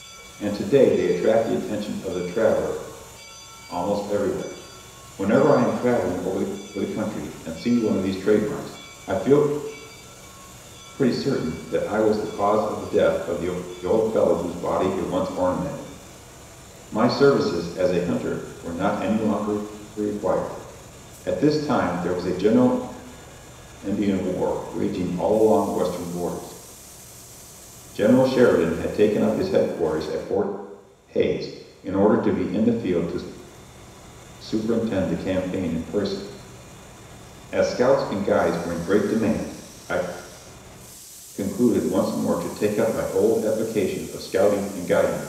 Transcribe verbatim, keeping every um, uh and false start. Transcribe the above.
and today they attract the attention of the traveler almost everywhere. Whenever I am traveling over the country and see one of these trademarks, I feel pretty certain that I was the cause of the death of the, the old fellow whose body it once ornamented. My services as a hunter were not any longer required. At this time, there was a general Indian war raging all along western borders. General Sheridan had taken up his headquarters at Fort Hays in order to be in the field to superintend the campaign in person. As scouts and guides were in great demand, I concluded once more to take up my old avocation of scouting and guiding.